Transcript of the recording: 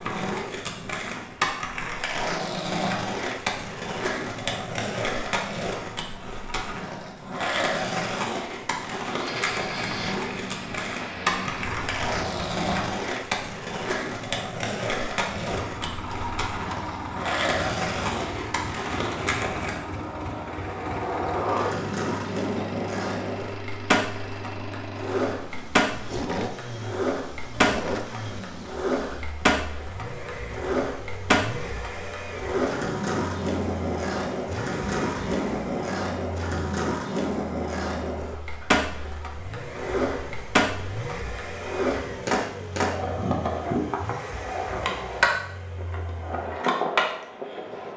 (no speech)